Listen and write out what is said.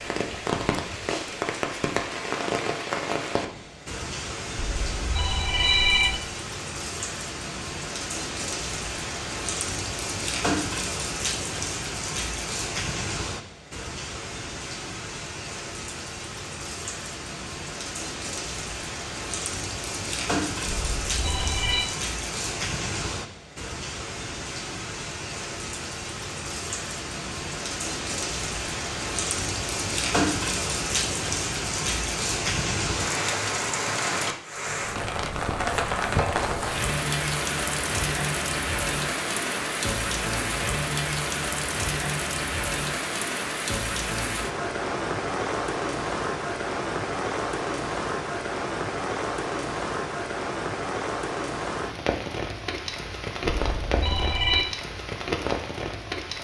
(no speech)